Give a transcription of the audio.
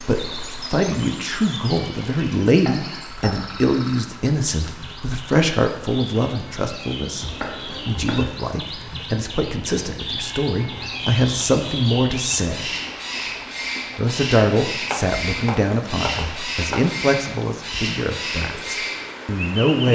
But finding you true gold, a very lady and an ill-used innocent, with a fresh heart full of love and trustfulness, which you look like, and is quite consistent with your story, I have something more to say." Rosa Dartle sat looking down upon her, as inflexible as a figure of brass, in no way